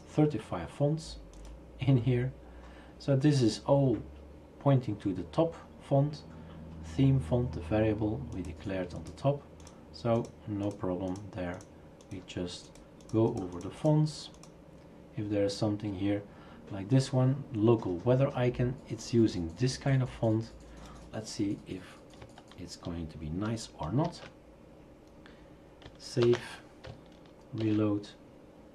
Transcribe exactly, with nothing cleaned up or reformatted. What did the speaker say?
thirty-five fonts in here. So this is all pointing to the top font, theme font, the variable we declared on the top. So no problem there. We just go over the fonts. If there is something here like this one, local weather icon, it's using this kind of font. Let's see if it's going to be nice or not. Save, reload,